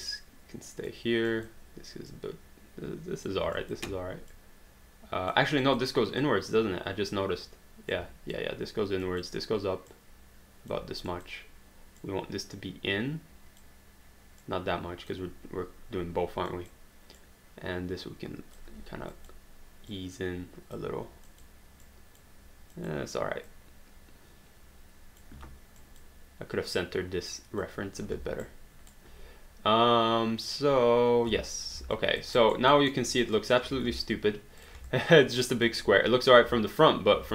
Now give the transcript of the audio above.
can stay here. This is all right. This is all right. Actually, no, this goes inwards, doesn't it? I just noticed. Yeah. This goes inwards. This goes up about this much. We want this to be in, not that much, because we're doing both, aren't we? And this we can kind of ease in a little. It's all right. I could have centered this reference a bit better. So yes, okay, so now you can see it looks absolutely stupid. It's just a big square. It looks alright from the front, but from